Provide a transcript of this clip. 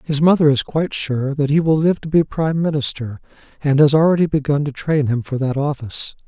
His mother is quite sure that he will live to be Prime Minister, and has already begun to train him for that office.